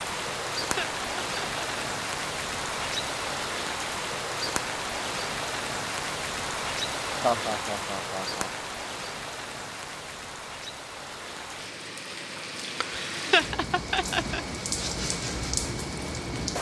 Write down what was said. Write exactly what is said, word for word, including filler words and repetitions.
Ha ha ha ha ha ha.